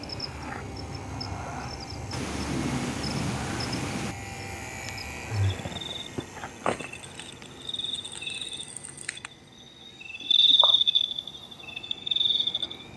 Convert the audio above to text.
(no speech)